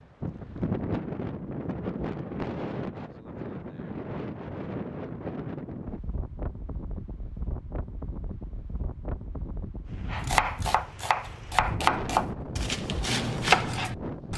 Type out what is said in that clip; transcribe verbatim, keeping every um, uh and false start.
(no speech)